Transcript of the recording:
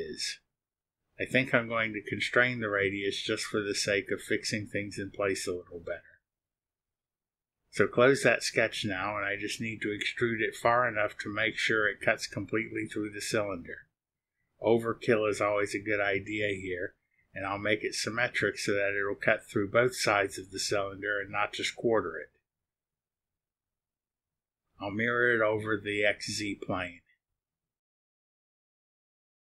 is. I think I'm going to constrain the radius just for the sake of fixing things in place a little better. So close that sketch now, and I just need to extrude it far enough to make sure it cuts completely through the cylinder. Overkill is always a good idea here, and I'll make it symmetric so that it'll cut through both sides of the cylinder and not just quarter it. I'll mirror it over the XZ plane.